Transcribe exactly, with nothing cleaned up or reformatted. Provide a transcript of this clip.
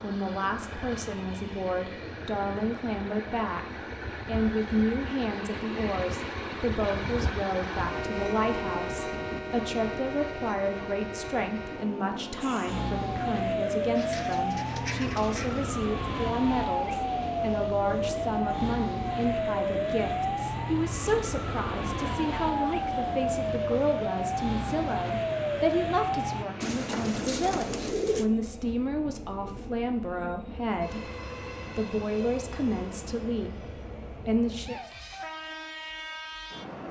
When the last person was aboard, Darling clambered back, and with new hands at the oars, the boat was rowed back to the lighthouse, a trip that required great strength and much time, for the current was against them. She also received four medals and a large sum of money in private gifts. He was so surprised to see how like the face of the girl was to Mozillo that he left his work and returned to the village. When the steamer was off Flamborough Head, the boilers commenced to leak, and the ship